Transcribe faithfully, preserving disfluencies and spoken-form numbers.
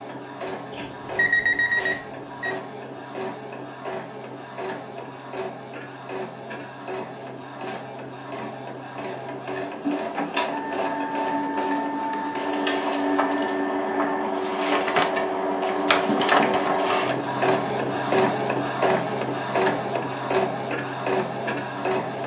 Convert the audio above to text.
(no speech)